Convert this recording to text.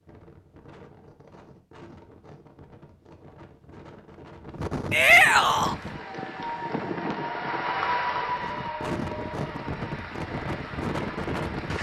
Ew!